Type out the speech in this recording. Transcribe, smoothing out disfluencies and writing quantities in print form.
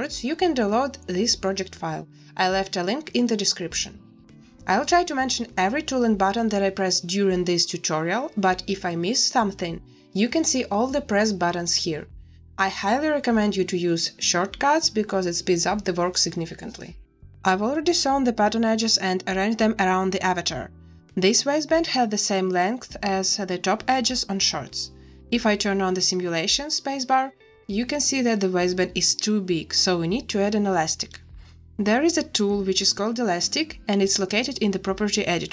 you can download this project file. I left a link in the description. I'll try to mention every tool and button that I pressed during this tutorial, but if I miss something, you can see all the press buttons here. I highly recommend you to use shortcuts because it speeds up the work significantly. I've already sewn the pattern edges and arranged them around the avatar. This waistband had the same length as the top edges on shorts. If I turn on the simulation spacebar, you can see that the waistband is too big, so we need to add an elastic. There is a tool which is called Elastic, and it's located in the property editor.